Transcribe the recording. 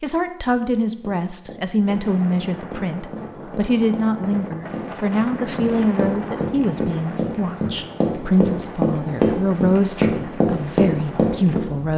His heart tugged in his breast as he mentally measured the print, but he did not linger, for now the feeling arose that he was being watched. Prince's father grew a rose tree, a very beautiful rose.